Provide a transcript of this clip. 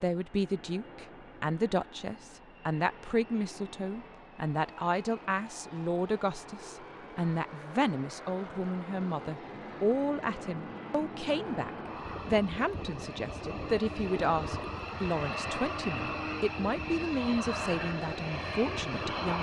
There would be the Duke, and the Duchess, and that prig Mistletoe, and that idle ass Lord Augustus, and that venomous old woman her mother, all at him. Oh, Caneback! Then Hampton suggested that if he would ask Lawrence Twentyman, it might be the means of saving that unfortunate young